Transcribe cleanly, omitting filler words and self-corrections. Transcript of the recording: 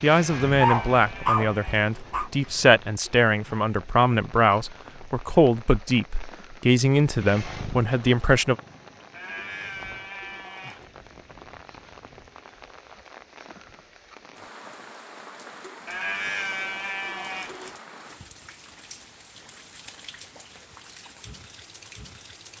The eyes of the man in black, on the other hand, deep-set and staring from under prominent brows, were cold but deep. Gazing into them, one had the impression of